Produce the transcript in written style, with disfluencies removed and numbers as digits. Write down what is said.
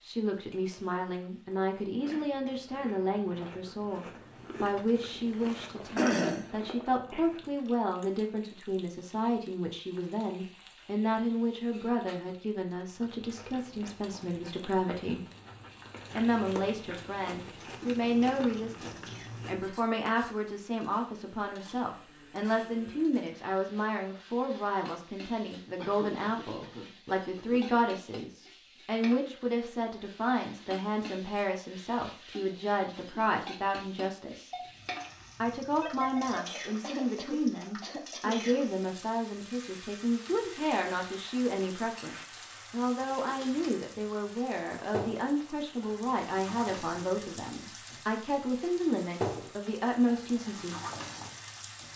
She looked at me smiling, and I could easily understand the language of her soul, by which she wished to tell me that she felt perfectly well the difference between the society in which she was then and that in which her brother had given us such a disgusting specimen of his depravity. Emma laced her friend, who made no resistance, and performing afterwards the same office upon herself. In less than 2 minutes I was admiring 4 rivals contending for the golden apple like the 3 goddesses, and which would have set at defiance the handsome Paris himself to adjudge the prize without injustice. I took off my mask, and sitting between them, I gave them 1,000 kisses, taking good care not to shew any preference, although I knew that they were aware of the unquestionable right I had upon both of them. I kept within the limits of the utmost decency.